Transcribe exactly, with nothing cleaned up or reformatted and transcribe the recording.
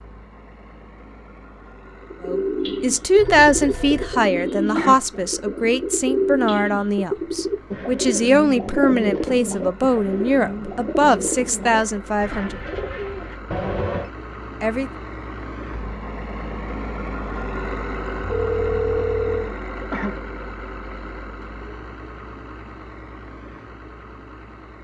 is two thousand feet higher than the Hospice of Great Saint Bernard on the Alps, which is the only permanent place of abode in Europe above six thousand five hundred. Every